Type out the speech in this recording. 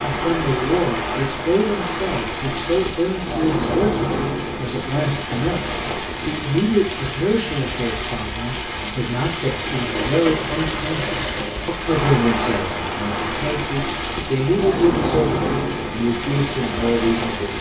When the war which they themselves have so earnestly solicited was at last commenced, the immediate exertion of their sovereign could not but seem very uncomely. Covering themselves with more pretences, they immediately resorted to the abuse and all reasonable